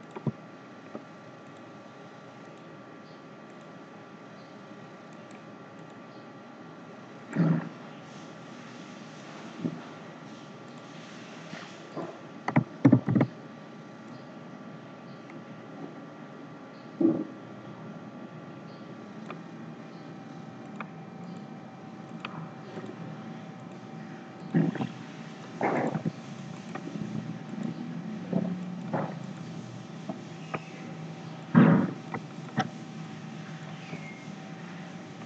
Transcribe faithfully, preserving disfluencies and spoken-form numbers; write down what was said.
(no speech)